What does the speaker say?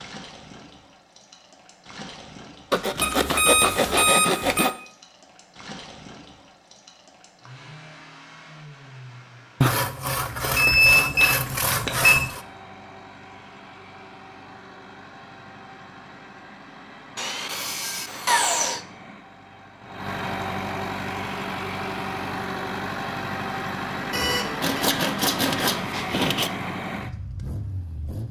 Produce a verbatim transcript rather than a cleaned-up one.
(no speech)